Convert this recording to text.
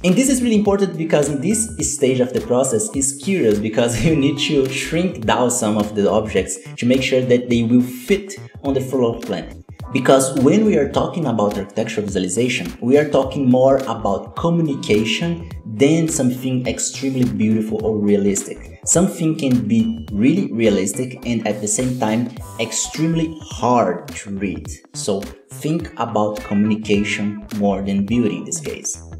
And this is really important because in this stage of the process is curious, because you need to shrink down some of the objects to make sure that they will fit on the floor plan. Because when we are talking about architectural visualization, we are talking more about communication than something extremely beautiful or realistic. Something can be really realistic and at the same time extremely hard to read. So think about communication more than beauty in this case.